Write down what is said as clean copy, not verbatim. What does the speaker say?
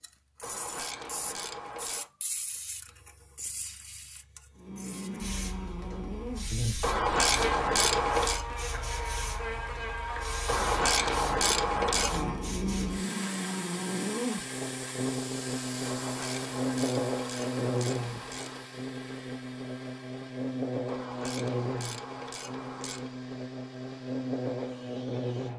(no speech)